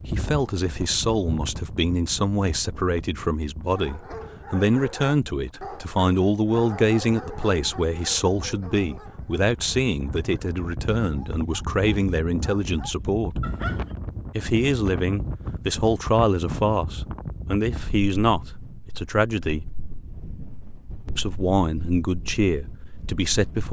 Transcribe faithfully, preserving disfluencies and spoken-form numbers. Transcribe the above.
He felt as if his soul must have been in some way separated from his body, and then returned to it to find all the world gazing at the place where his soul should be, without seeing that it had returned and was craving their intelligent support. If he is living, this whole trial is a farce, and if he is not, it's a tragedy. Of wine and good cheer to be set before